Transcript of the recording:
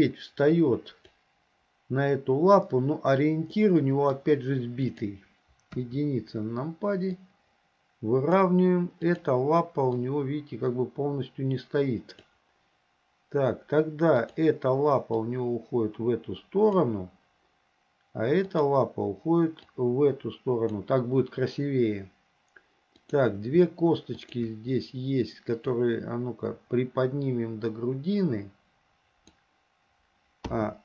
встает на эту лапу, но ориентир у него опять же сбитый. Единица на нампаде. Выравниваем. Эта лапа у него, видите, как бы полностью не стоит. Так, тогда эта лапа у него уходит в эту сторону, а эта лапа уходит в эту сторону. Так будет красивее. Так, две косточки здесь есть, которые, а ну-ка, приподнимем до грудины. А